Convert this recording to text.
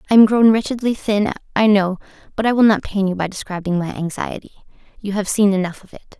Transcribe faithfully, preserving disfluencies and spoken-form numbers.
I'm grown wretchedly thin, I know, but I will not pain you by describing my anxiety. You have seen enough of it.